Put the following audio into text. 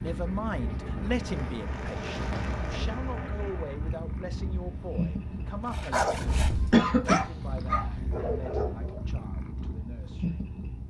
Never mind, let him be impatient. You shall not go away without blessing your boy. Come up a little. By the hand and led him like a child into the nursery.